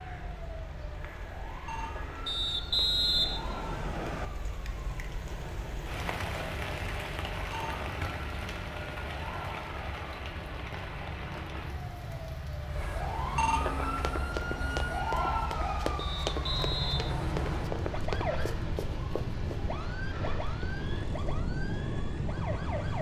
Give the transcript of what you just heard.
(no speech)